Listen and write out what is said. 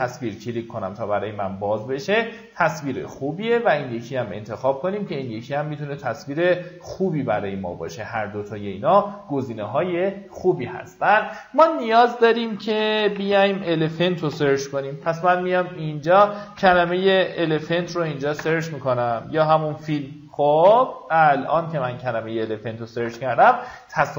تصویر کلیک کنم تا برای من باز بشه تصویر خوبیه و این یکی هم انتخاب کنیم که این یکی هم میتونه تصویر خوبی برای ما باشه. هر دوتای اینا گزینه‌های خوبی هستن. ما نیاز داریم که بیایم الیفنت رو سرچ کنیم. پس من میام اینجا کلمه الیفنت رو اینجا سرچ میکنم یا همون فیل. خب الان که من کلمه الیفنت رو سرچ کردم